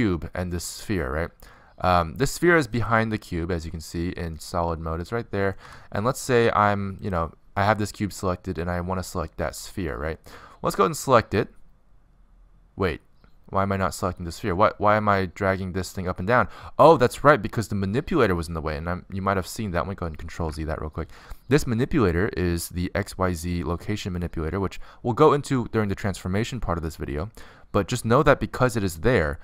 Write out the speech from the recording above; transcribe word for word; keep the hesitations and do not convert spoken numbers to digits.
cube and this sphere, right? Um, this sphere is behind the cube, as you can see in solid mode. It's right there. And let's say I'm, you know, I have this cube selected and I want to select that sphere, right? Let's go ahead and select it. Wait, why am I not selecting the sphere? What, why am I dragging this thing up and down? Oh, that's right, because the manipulator was in the way, and I'm, you might have seen that. Let me go ahead and control Z that real quick. This manipulator is the X Y Z location manipulator, which we'll go into during the transformation part of this video. But just know that because it is there,